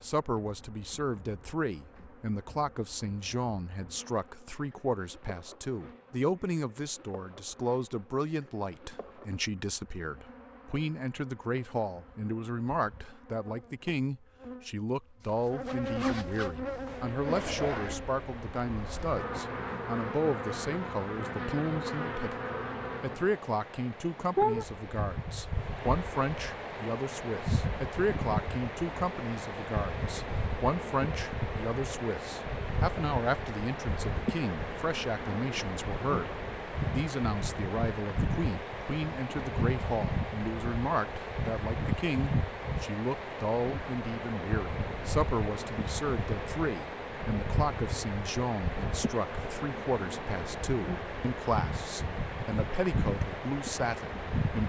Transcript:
Supper was to be served at 3, and the clock of St. Jean had struck 2:75. The opening of this door disclosed a brilliant light, and she disappeared. Queen entered the great hall, and it was remarked that, like the king, she looked dull and even weary. On her left shoulder sparkled the diamond studs, on a bow of the same color as the plumes in the petticoat. At 3 o'clock came 2 companies of the guards, one French, the other Swiss. At 3 o'clock came 2 companies of the guards, one French, the other Swiss. Half an hour after the entrance of the king, fresh acclamations were heard. These announced the arrival of the queen. Queen entered the great hall, and it was remarked that, like the king, she looked dull and even weary. Supper was to be served at 3, and the clock of St. Jean had struck 2:75 in class, and a petticoat of blue satin,